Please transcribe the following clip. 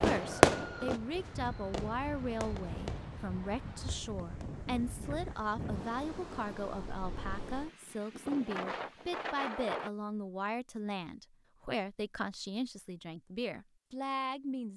First, they rigged up a wire railway from wreck to shore and slid off a valuable cargo of alpaca, silks, and beer bit by bit along the wire to land, where they conscientiously drank the beer. Flag means